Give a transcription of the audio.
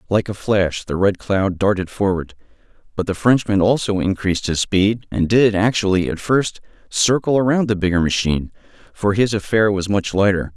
Like a flash, the red cloud darted forward. But the Frenchman also increased his speed and did actually, at first, circle around the bigger machine, for his affair was much lighter.